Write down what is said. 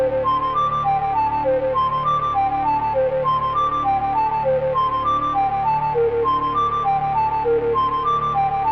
(no speech)